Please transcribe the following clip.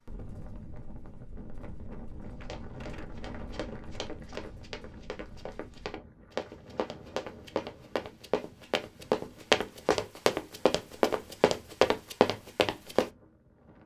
(no speech)